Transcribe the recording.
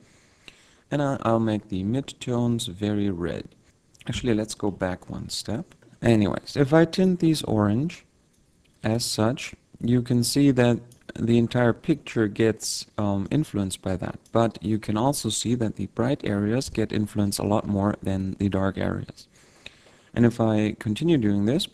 And I'll make the midtones very red. Actually, let's go back one step. Anyways, if I tint these orange, as such, you can see that the entire picture gets influenced by that. But you can also see that the bright areas get influenced a lot more than the dark areas. And if I continue doing this,